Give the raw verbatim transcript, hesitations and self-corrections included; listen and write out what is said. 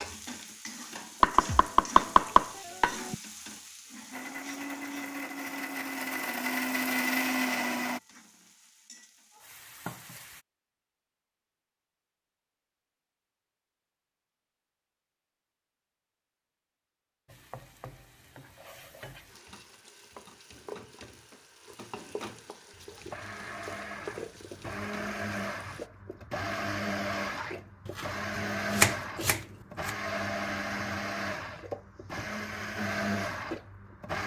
(no speech)